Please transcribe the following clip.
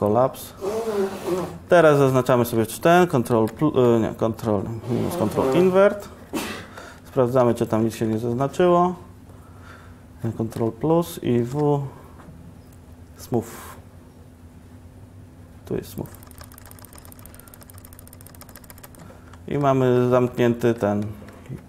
Kolaps. Teraz zaznaczamy sobie ten, minus Ctrl invert. Sprawdzamy, czy tam nic się nie zaznaczyło. Ctrl plus i W. Smooth. Tu jest smooth. I mamy zamknięty ten